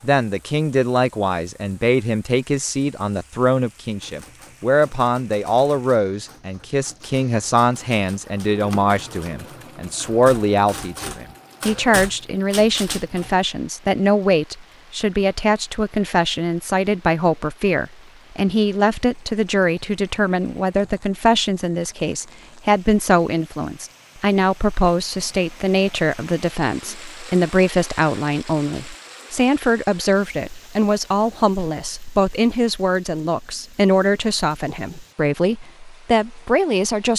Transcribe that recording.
Then the king did likewise, and bade him take his seat on the throne of kingship. Whereupon they all arose, and kissed King Hassan's hands, and did homage to him, and swore lealty to him. He charged, in relation to the confessions, that no weight should be attached to a confession incited by hope or fear, and he left it to the jury to determine whether the confessions in this case had been so influenced. I now propose to state the nature of the defense, in the briefest outline only. Sandford observed it, and was all humbleness, both in his words and looks, in order to soften him. Bravely, that Brayley's are just